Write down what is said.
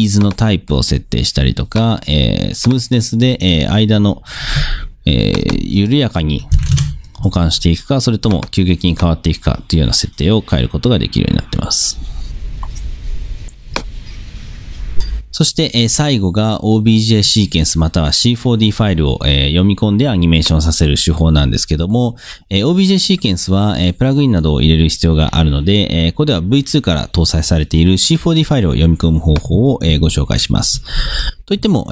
イズのタイプを設定したりとか、スムースネスで、間の、緩やかに保管していくか、それとも急激に変わっていくかというような設定を変えることができるようになっています。そして、最後が OBJ シーケンスまたは C4D ファイルを、読み込んでアニメーションさせる手法なんですけども、OBJ シーケンスは、プラグインなどを入れる必要があるので、ここでは V2 から搭載されている C4D ファイルを読み込む方法を、ご紹介します。といっても、